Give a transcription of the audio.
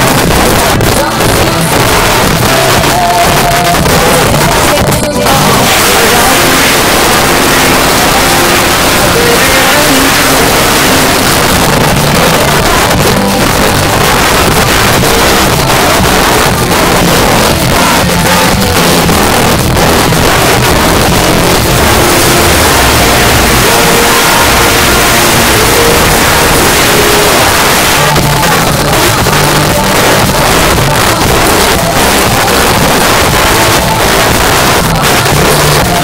(no speech)